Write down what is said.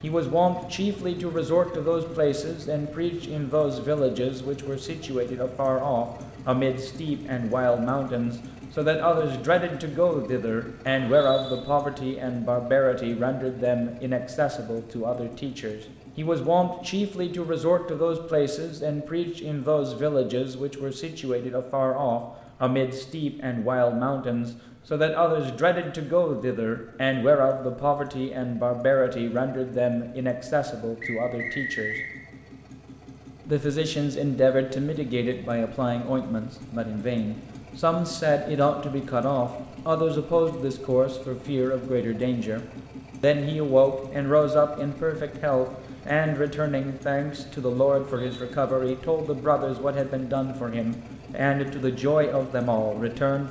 He was wont chiefly to resort to those places and preach in those villages which were situated afar off, amid steep and wild mountains, so that others dreaded to go thither, and whereof the poverty and barbarity rendered them inaccessible to other teachers. He was wont chiefly to resort to those places and preach in those villages which were situated afar off, amid steep and wild mountains, so that others dreaded to go thither, and whereof the poverty and barbarity rendered them inaccessible to other teachers. The physicians endeavored to mitigate it by applying ointments, but in vain. Some said it ought to be cut off, others opposed this course for fear of greater danger. Then he awoke and rose up in perfect health, and returning thanks to the Lord for his recovery, told the brothers what had been done for him, and to the joy of them all returned